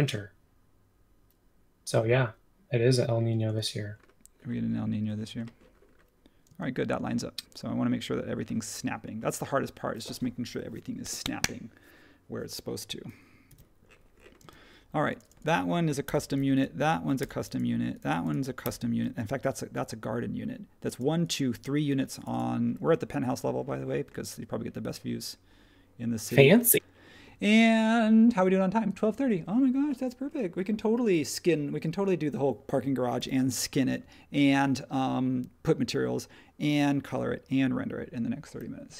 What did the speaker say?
winter. So yeah, it is an El Nino this year. We get an El Nino this year. All right, good, that lines up. So I want to make sure that everything's snapping. That's the hardest part, is just making sure everything is snapping where it's supposed to. All right, that one is a custom unit. That one's a custom unit. That one's a custom unit. In fact, that's a garden unit. That's 1, 2, 3 units on. We're at the penthouse level, by the way, because you probably get the best views in the city. Fancy. And how are we doing on time? 12:30. Oh my gosh, that's perfect. We can totally skin. We can totally do the whole parking garage and skin it and put materials and color it and render it in the next 30 minutes.